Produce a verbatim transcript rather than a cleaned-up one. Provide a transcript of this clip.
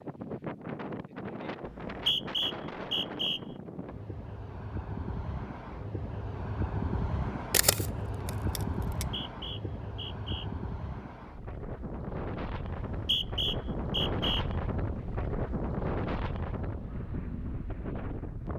(no speech)